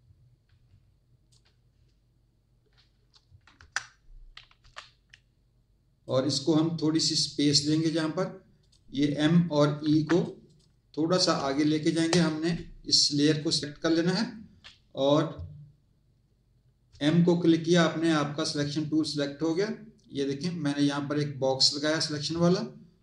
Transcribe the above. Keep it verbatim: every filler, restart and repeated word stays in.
और इसको हम थोड़ी सी स्पेस देंगे जहाँ पर ये M और E को थोड़ा सा आगे लेके जाएंगे। हमने इस लेयर को सेलेक्ट कर लेना है और M को क्लिक किया आपने, आपका सिलेक्शन टूल सेलेक्ट हो गया। ये देखें मैंने यहाँ पर एक बॉक्स लगाया सिलेक्शन वाला